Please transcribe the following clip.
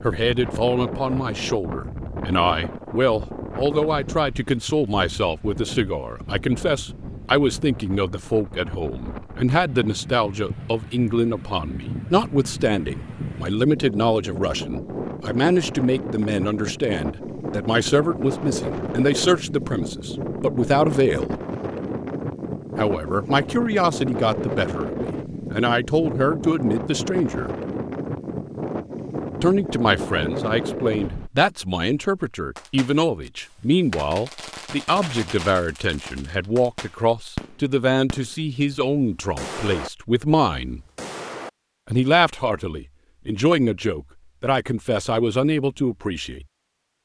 Her head had fallen upon my shoulder, and although I tried to console myself with a cigar, I confess I was thinking of the folk at home, and had the nostalgia of England upon me. Notwithstanding my limited knowledge of Russian, I managed to make the men understand that my servant was missing, and they searched the premises, but without avail. However, my curiosity got the better of me, and I told her to admit the stranger. Turning to my friends, I explained, "That's my interpreter, Ivanovich." Meanwhile, the object of our attention had walked across to the van to see his own trunk placed with mine, and he laughed heartily, enjoying a joke that I confess I was unable to appreciate.